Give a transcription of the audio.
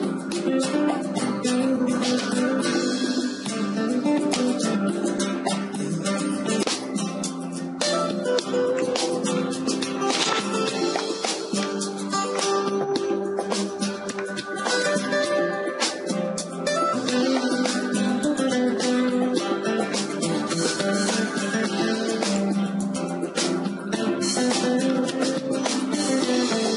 (no speech)